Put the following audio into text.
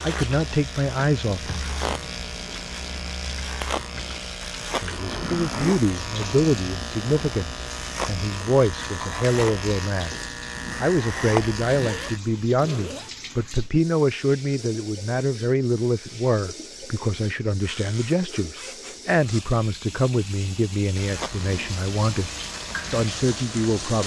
I could not take my eyes off him. It was beauty, nobility, and significance, and his voice was a halo of romance. I was afraid the dialect would be beyond me, but Peppino assured me that it would matter very little if it were, because I should understand the gestures, and he promised to come with me and give me any explanation I wanted. Uncertainty will probably